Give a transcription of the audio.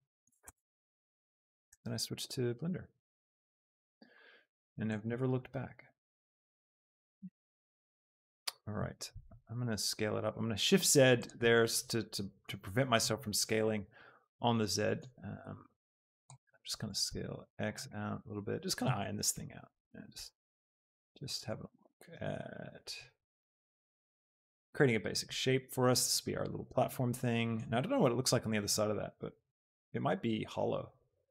Then I switched to Blender and I've never looked back. All right, I'm going to scale it up. I'm going to Shift Z there to prevent myself from scaling on the Z. I'm just going to scale X out a little bit. Just kind of iron this thing out. And just have a look at creating a basic shape for us. This will be our little platform thing. Now, I don't know what it looks like on the other side of that, but it might be hollow.